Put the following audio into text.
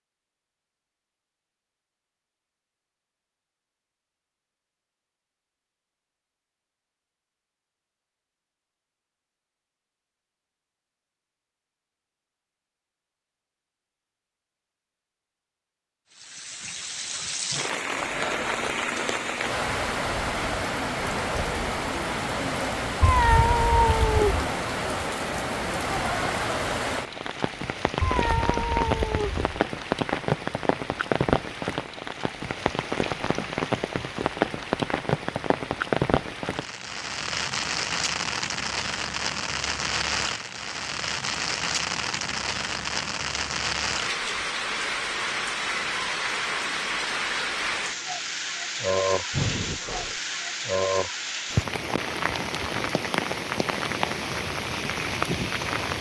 (no speech)